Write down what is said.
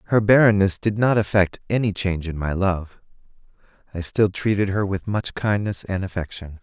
Her barrenness did not affect any change in my love. I still treated her with much kindness and affection.